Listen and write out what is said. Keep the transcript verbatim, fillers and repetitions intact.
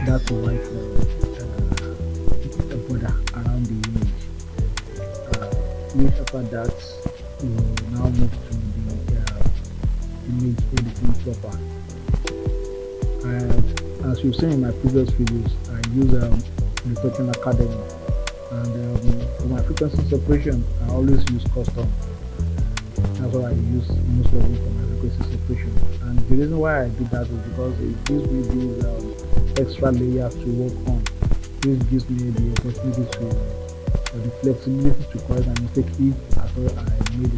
that white uh, uh, a border around the image. Uh, which after that we will now move to the uh, image editing proper. And as you've seen in my previous videos, I use um, Retouching Academy, and um, for my frequency separation I always use custom. That's what I use most of it for my frequency separation, and the reason why I did that is because it gives me these um, extra layers to work on. This gives me the opportunity to, or the flexibility to correct a mistake if at all I made a